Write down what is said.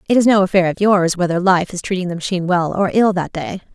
It is no affair of yours whether life is treating the machine well or ill that day.